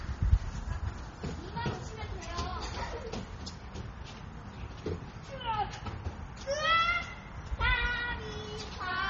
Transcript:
(no speech)